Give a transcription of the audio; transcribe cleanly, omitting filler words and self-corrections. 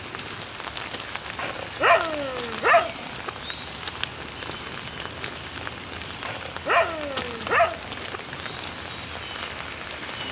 (no speech)